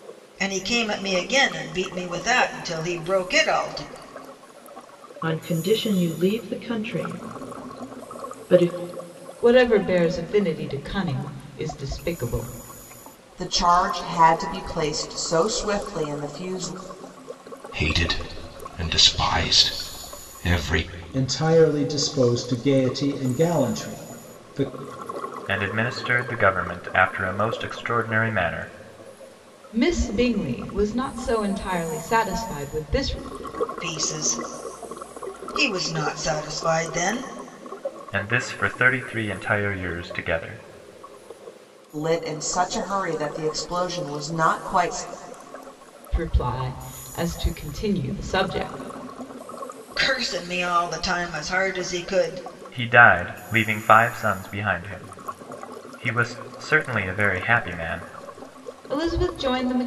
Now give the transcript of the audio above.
And he came at me again and beat me with that until he broke it all to... On condition you leave the country. But if whatever bears affinity to cunning is despicable. The charge had to be placed so swiftly in the fuse. Hated and despised. Entirely disposed to gaiety and gallantry. And administered the government after a most extraordinary manner. Miss Bingley was not so entirely satisfied with this pieces. He was not satisfied then. And this for 33 entire years together. Lit in such a hurry that the explosion was not quite reply as to continue the subject. Cursing me all the time as hard as he could. He died, leaving 5 sons behind him. He was certainly a very happy man. Elizabeth joined the